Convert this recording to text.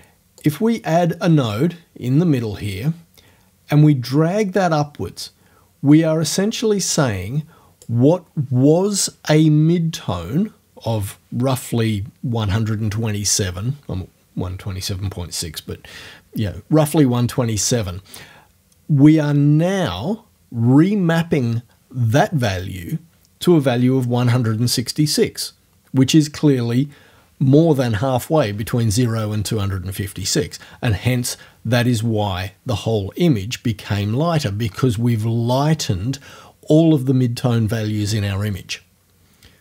If we add a node in the middle here and we drag that upwards, we are essentially saying what was a midtone of roughly 127, 127.6, but yeah, roughly 127. We are now remapping that value to a value of 166, which is clearly more than halfway between 0 and 256, and hence that is why the whole image became lighter, because we've lightened all of the midtone values in our image.